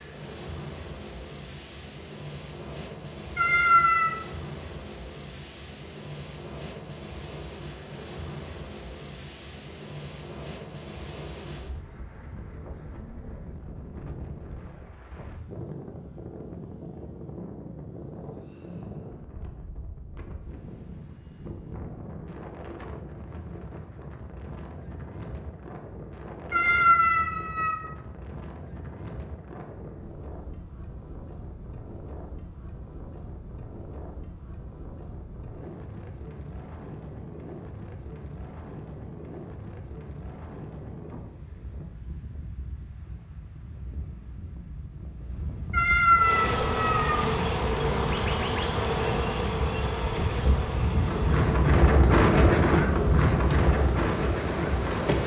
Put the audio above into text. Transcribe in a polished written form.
(no speech)